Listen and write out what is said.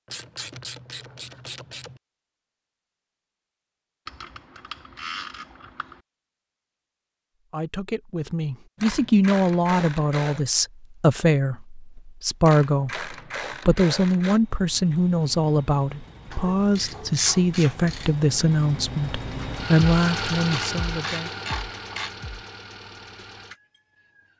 I took it with me. You think you know a lot about all this affair, Spargo, but there's only one person who knows all about it. Paused to see the effect of this announcement, and laughed when he saw the death.